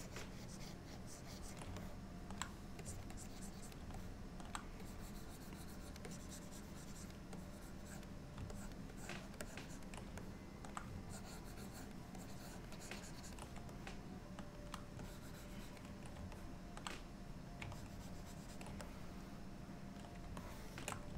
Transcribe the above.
(no speech)